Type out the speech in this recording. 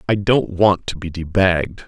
I don't want to be debagged.